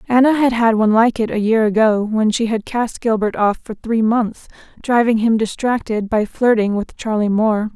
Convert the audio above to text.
Anna had had one like it a year ago when she had cast Gilbert off for 3 months, driving him distracted by flirting with Charlie Moore.